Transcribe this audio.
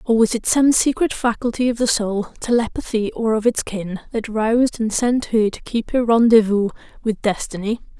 or was it some secret faculty of the soul, telepathy or of its kin, that roused and sent her to keep her rendezvous with destiny?